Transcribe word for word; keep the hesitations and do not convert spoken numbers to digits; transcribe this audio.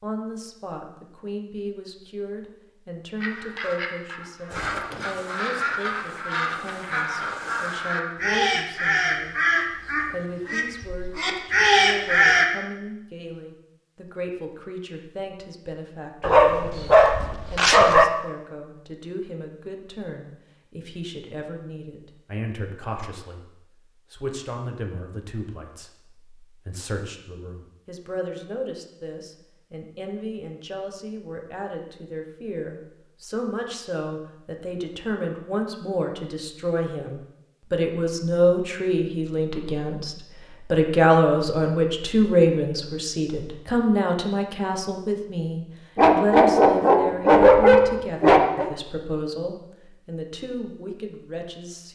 On the spot, the queen bee was cured, and turning to Phaeton, she said, I am most grateful for your kindness, and shall reward you someday. And with these words, she flew away, humming gaily. The grateful creature thanked his benefactor warmly, and promised Clerco to do him a good turn if he should ever need it. I entered cautiously, switched on the dimmer of the tube lights, and searched the room. His brothers noticed this, and envy and jealousy were added to their fear, so much so that they determined once more to destroy him. But it was no tree he leaned against, but a gallows on which two ravens were seated. Come now to my castle with me, and let us live there happily together, this proposal, and the two wicked wretches